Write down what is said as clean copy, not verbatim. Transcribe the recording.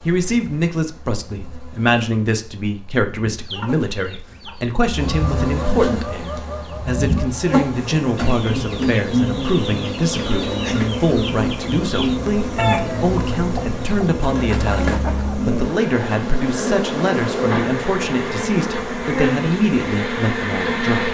He received Nicholas brusquely, imagining this to be characteristically military, and questioned him with an important air, as if considering the general progress of affairs and approving and disapproving in full right to do so. And the old Count had turned upon the Italian, but the later had produced such letters from the unfortunate deceased that they had immediately let the matter drop.